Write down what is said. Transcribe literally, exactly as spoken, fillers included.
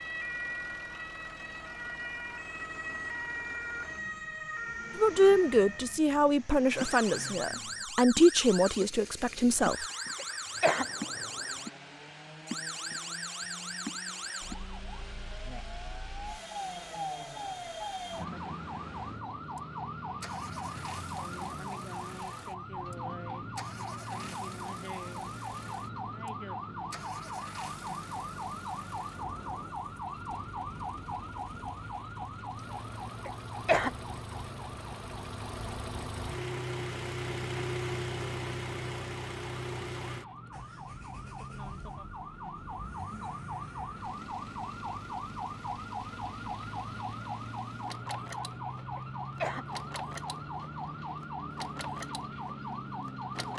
It would do him good to see how we punish offenders here, and teach him what he is to expect himself.